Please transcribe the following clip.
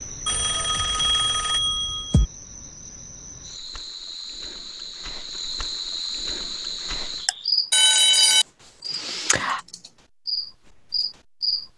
(no speech)